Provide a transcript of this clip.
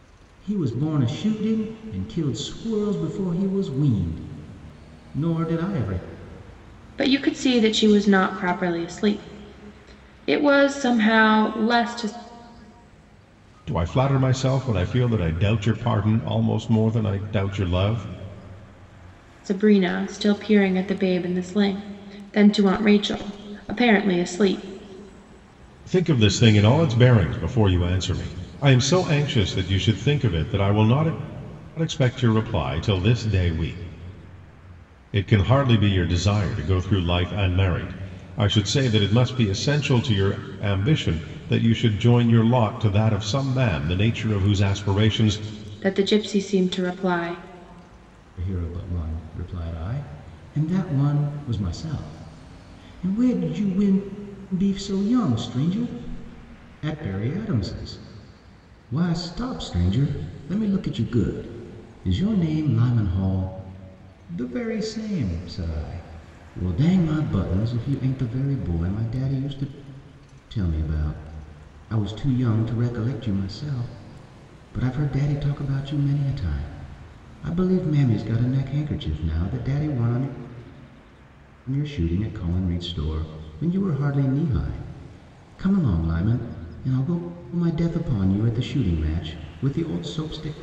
He was born a-shooting and killed squirrels before he was weaned. Nor did Ivory. But you could see that she was not properly asleep. It was somehow less to... Do I flatter myself when I feel that I doubt your pardon almost more than I doubt your love? Sabrina, still peering at the babe in the sling, then to Aunt Rachel, apparently asleep. Think of this thing in all its bearings before you answer me. I am so anxious that you should think of it that I will not expect your reply till this day week. It can hardly be your desire to go through life unmarried. I should say that it must be essential to your ambition that you should join your lot to that of some man, the nature of whose aspirations... That the gypsy seemed to reply. Here but one, replied I, and that one was myself. And where did you win beef so young, stranger? At Barry Adams's. Why, stop, stranger. Let me look at you good. Is your name Lyman Hall? The very same, said I. Well, dang my buttons if you ain't the very boy my daddy used to tell me about. I was too young to recollect you myself, but I've heard Daddy talk about you many a time. I believe Mammy's got a neck handkerchief now that Daddy won on your shooting at Colin Reed's store when you were hardly knee-high. Come along, Lyman, and I'll go my death upon you at the shooting match with the old soapstick